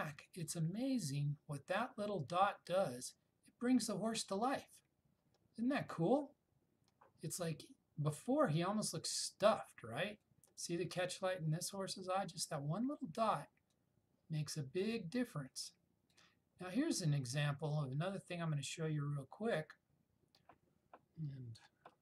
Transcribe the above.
back. It's amazing what that little dot does. It brings the horse to life. Isn't that cool? It's like before he almost looks stuffed, right? See the catchlight in this horse's eye? Just that one little dot makes a big difference. Now here's an example of another thing I'm going to show you real quick. And